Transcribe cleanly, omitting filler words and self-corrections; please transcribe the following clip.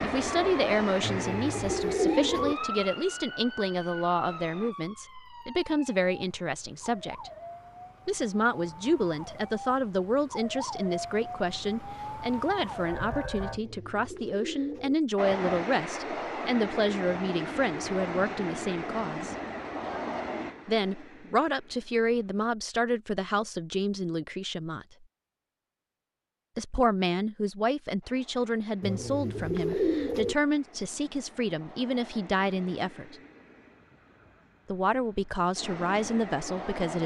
If we study the air motions in these systems sufficiently to get at least an inkling of the law of their movements, it becomes a very interesting subject. Mrs. Mott was jubilant at the thought of the world's interest in this great question, and glad for an opportunity to cross the ocean and enjoy a little rest, and the pleasure of meeting friends who had worked in the same cause. Then, wrought up to fury, the mob started for the house of James and Lucretia Mott. This poor man, whose wife and 3 children had been sold from him, determined to seek his freedom even if he died in the effort. The water will be caused to rise in the vessel because it